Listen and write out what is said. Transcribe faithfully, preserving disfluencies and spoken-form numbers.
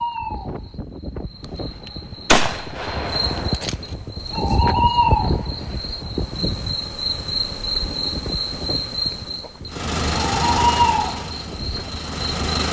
(no speech)